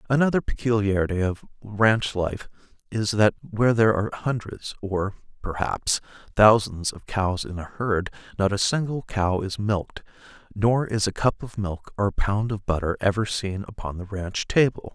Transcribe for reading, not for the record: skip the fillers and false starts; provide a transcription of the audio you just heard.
Another peculiarity of ranch life is that where there are hundreds or perhaps thousands of cows in a herd, not a single cow is milked, nor is a cup of milk or a pound of butter ever seen upon the ranch table.